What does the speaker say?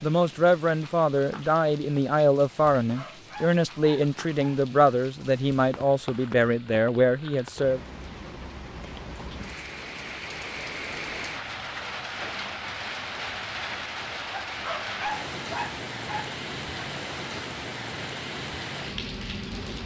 The Most Reverend Father died in the Isle of Farne, earnestly entreating the brothers that he might also be buried there where he had served.